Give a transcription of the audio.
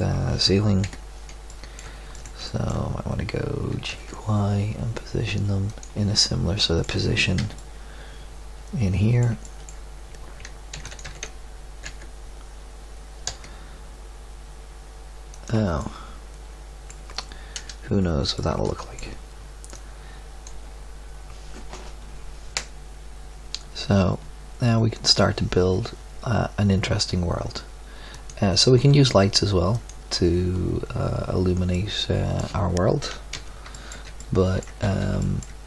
ceiling. So I want to go GUI and position them in a similar sort of position in here. Oh, who knows what that'll look like. So now we can start to build an interesting world. So we can use lights as well to illuminate our world, but